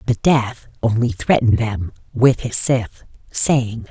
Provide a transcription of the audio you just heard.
but death only threatened them with his scythe, saying,